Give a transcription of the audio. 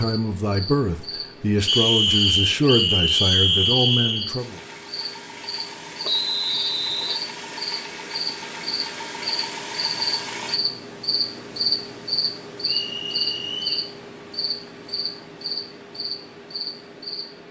time of thy birth, the astrologers assured thy sire that all men in trouble.